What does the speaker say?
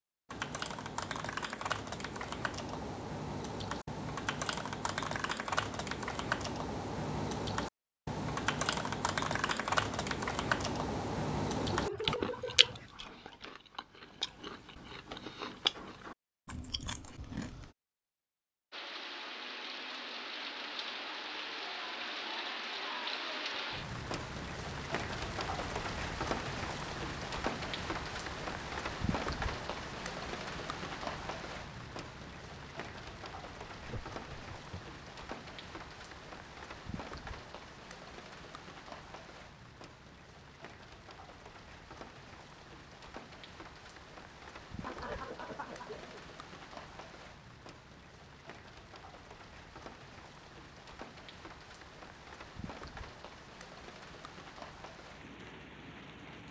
(no speech)